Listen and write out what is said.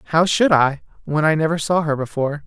How should I, when I never saw her before?